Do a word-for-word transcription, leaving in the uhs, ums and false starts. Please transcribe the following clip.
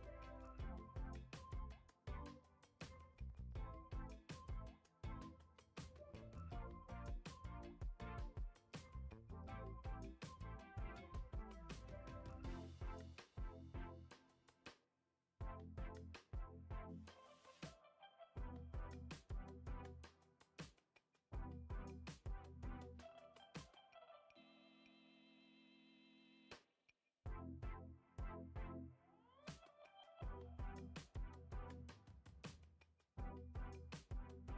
(no speech)